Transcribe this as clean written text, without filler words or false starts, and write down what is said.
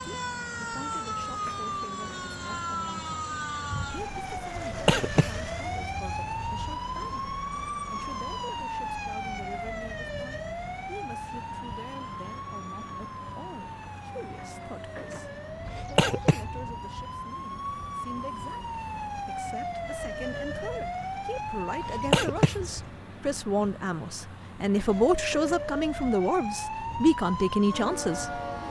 He pointed a shocked forefinger at his left and muttered, "Here is the sand that Charles Brothers called the short band. And should there be other ships crowding the river near this point, we must slip through there then or not at all." Curious, thought Chris. All the letters of the ship's name seemed exact, except the second and third. "Keep right against the rushes," Chris warned Amos. "And if a boat shows up coming from the wharves, we can't take any chances."